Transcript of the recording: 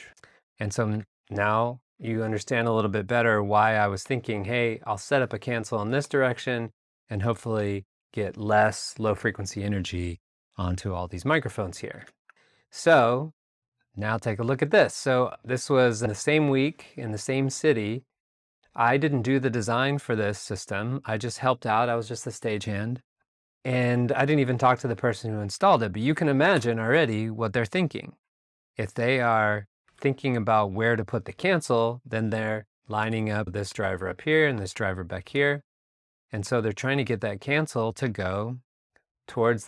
And so now you understand a little bit better why I was thinking, hey, I'll set up a cancel in this direction and hopefully get less low frequency energy onto all these microphones here. So now take a look at this. So this was in the same week, in the same city. I didn't do the design for this system. I just helped out. I was just the stagehand. And I didn't even talk to the person who installed it. But you can imagine already what they're thinking. If they are thinking about where to put the cancel, then they're lining up this driver up here and this driver back here. And so they're trying to get that cancel to go towards